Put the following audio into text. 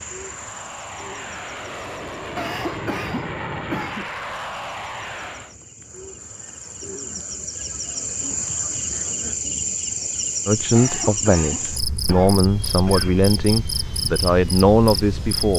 Merchant of Venice. Norman, somewhat relenting, that I had known of this before.